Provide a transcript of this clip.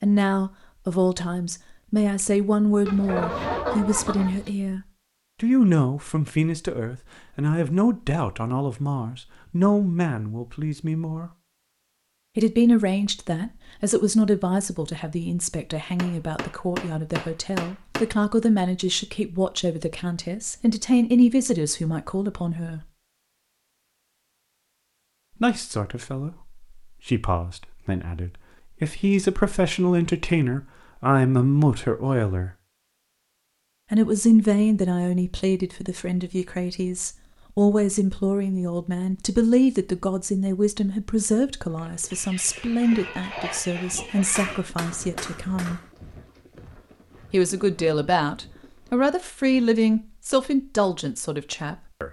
And now, of all times, may I say one word more?" he whispered in her ear. "Do you know, from Venus to Earth, and I have no doubt on all of Mars, no man will please me more?" It had been arranged that, as it was not advisable to have the inspector hanging about the courtyard of the hotel, the clerk or the manager should keep watch over the Countess and detain any visitors who might call upon her. "Nice sort of fellow." She paused, then added, "If he's a professional entertainer, I'm a motor oiler." And it was in vain that Ione pleaded for the friend of Eucrates, always imploring the old man to believe that the gods in their wisdom had preserved Callias for some splendid act of service and sacrifice yet to come. He was a good deal about, a rather free-living, self-indulgent sort of chap,